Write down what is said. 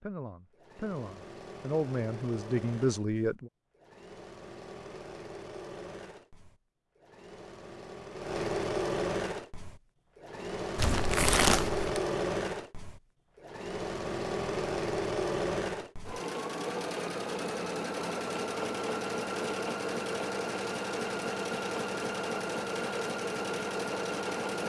Penelon, Penelon, an old man who is digging busily at...